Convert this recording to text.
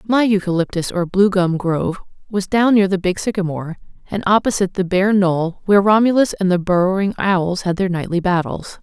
My eucalyptus or blue gum grove was down near the big sycamore and opposite the bare knoll where Romulus and the burrowing owls had their nightly battles.